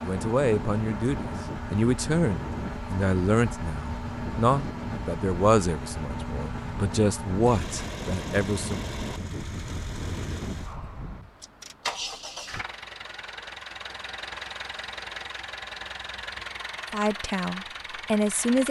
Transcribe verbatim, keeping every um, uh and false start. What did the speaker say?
went away upon your duties, and you returned, and I learnt now, not that there was ever so much more, but just what that ever so much. Town, and as soon as